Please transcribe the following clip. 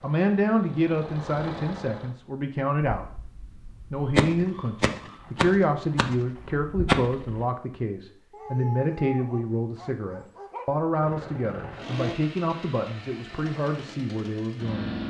A man down to get up inside of 10 seconds or be counted out. No hitting and clinching. The curiosity dealer carefully closed and locked the case, and then meditatively rolled a cigarette. A lot of rattles together, and by taking off the buttons, it was pretty hard to see where they were going.